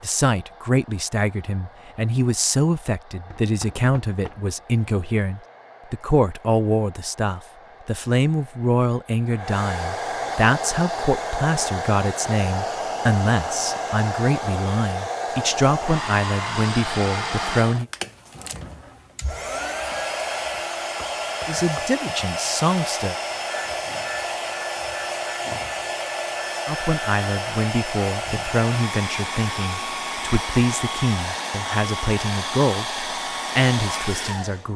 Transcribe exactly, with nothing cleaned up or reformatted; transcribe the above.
The sight greatly staggered him, and he was so affected that his account of it was incoherent. The court all wore the stuff, the flame of royal anger dying. That's how court plaster got its name, unless I'm greatly lying. Each drop one eyelid when before the throne is a diligent songster. Up one eyelid when before the throne he ventured thinking 'twould please the king, who has a plating of gold, and his twistings are